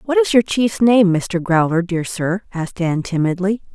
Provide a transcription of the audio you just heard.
"What is your chief's name, Mr. Growler, dear sir?" asked Anne timidly.